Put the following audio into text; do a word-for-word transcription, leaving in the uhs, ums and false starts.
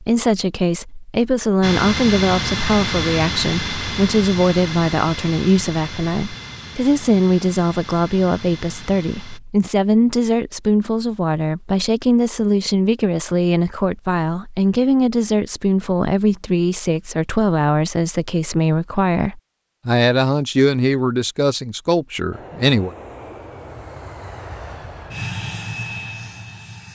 In such a case, apis alone often develops a powerful reaction, which is avoided by the alternate use of aconite. To this end, we dissolve a globule of apis thirty in seven dessert spoonfuls of water by shaking the solution vigorously in a quart vial and giving a dessert spoonful every three, six, or twelve hours as the case may require. I had a hunch you and he were discussing sculpture. Anyway.